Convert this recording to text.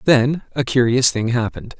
Then, a curious thing happened.